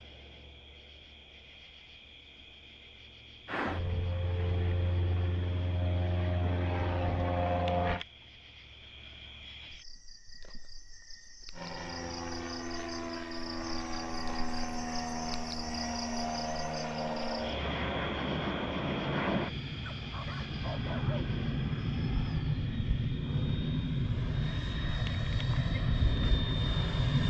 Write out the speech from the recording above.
(no speech)